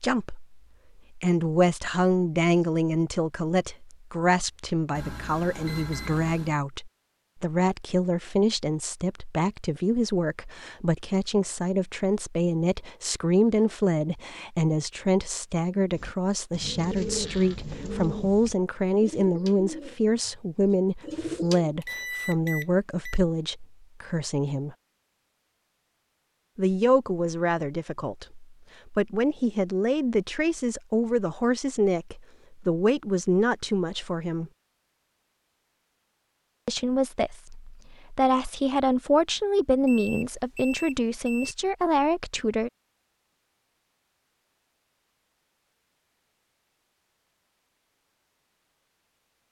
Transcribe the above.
jump, and West hung dangling until Colette grasped him by the collar and he was dragged out. The rat killer finished and stepped back to view his work, but catching sight of Trent's bayonet, screamed and fled, and as Trent staggered across the shattered street, from holes and crannies in the ruins, fierce women fled from their work of pillage, cursing him. The yoke was rather difficult, but when he had laid the traces over the horse's neck, the weight was not too much for him. Was this, that as he had unfortunately been the means of introducing Mr. Alaric Tudor